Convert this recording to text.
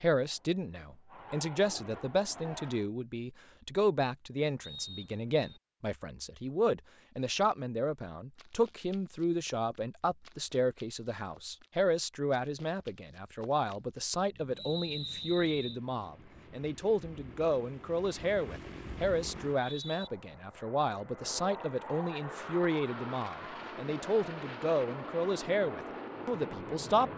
Harris didn't know, and suggested that the best thing to do would be to go back to the entrance and begin again. My friend said he would, and the shopman thereupon took him through the shop and up the staircase of the house. Harris drew out his map again after a while, but the sight of it only infuriated the mob, and they told him to go and curl his hair with it. Harris drew out his map again after a while, but the sight of it only infuriated the mob, and they told him to go and curl his hair with it. So the people stopped